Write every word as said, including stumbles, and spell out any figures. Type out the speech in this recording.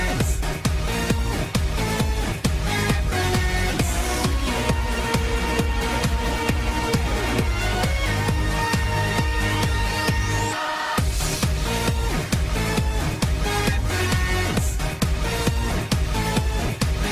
(no speech)